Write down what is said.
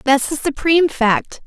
That's the supreme fact.